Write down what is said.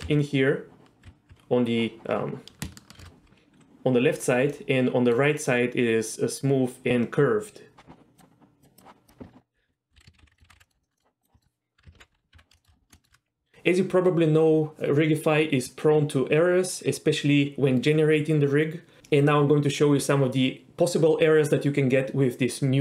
in here on the left side, and on the right side it is smooth and curved. As you probably know, Rigify is prone to errors, especially when generating the rig. And now I'm going to show you some of the possible errors that you can get with this new